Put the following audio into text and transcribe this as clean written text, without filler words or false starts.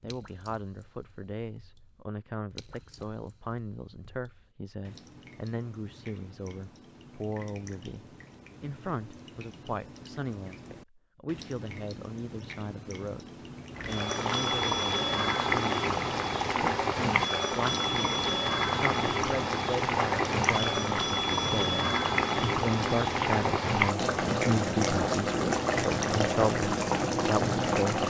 "They will be hot underfoot for days, on account of the thick soil of pine needles and turf," he said, and then grew serious over "poor Ogilvy." In front was a quiet, sunny landscape, a wheat field ahead on either side of the road, and a neighbourly group of swinging trees. Then black trees, topped with spreads of red clouds and rising mist, faded, and throwing dark shadows behind them, moved deeper eastward. And Shelton, that was the course